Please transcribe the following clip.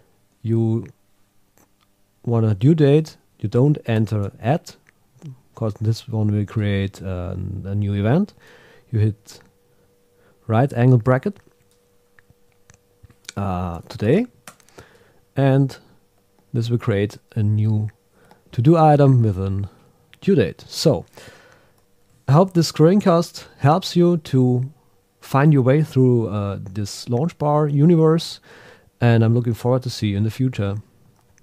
you want a due date, you don't enter add, because this one will create a new event. You hit right angle bracket today, and this will create a new to-do item with a due date. So I hope this screencast helps you to find your way through this Launchbar universe, and I'm looking forward to see you in the future.